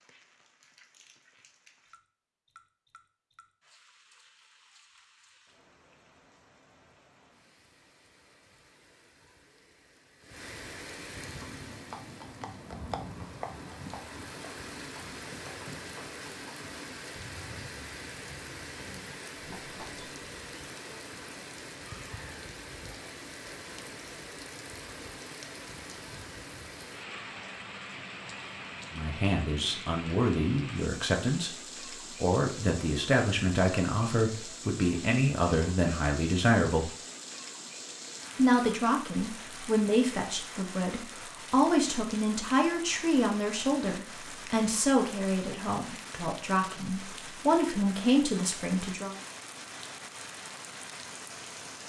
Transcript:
Hand is unworthy your acceptance, or that the establishment I can offer would be any other than highly desirable. Now the Draken, when they fetched the wood, always took an entire tree on their shoulder, and so carried it home, 12 Draken, one of whom came to the spring to draw.